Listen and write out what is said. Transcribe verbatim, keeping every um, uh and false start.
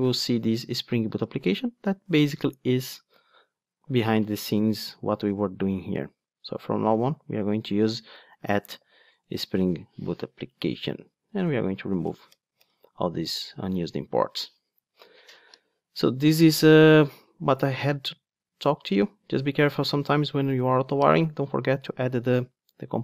we will see this Spring Boot application that basically is behind the scenes what we were doing here. So from now on we are going to use at Spring Boot application, and we are going to remove all these unused imports. So this is uh, what I had to talk to you. Just be careful sometimes when you are auto wiring. Don't forget to add the, the component